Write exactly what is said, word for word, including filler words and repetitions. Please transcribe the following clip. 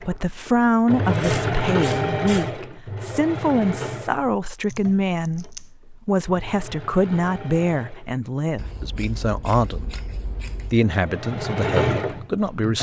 But the frown of this pale, weak, sinful and sorrow-stricken man was what Hester could not bear and live. Has been so ardent, the inhabitants of the Hague could not be restrained.